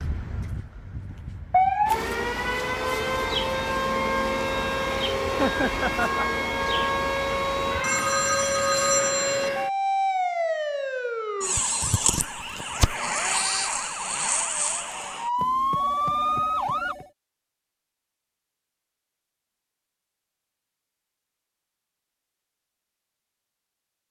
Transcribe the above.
(no speech)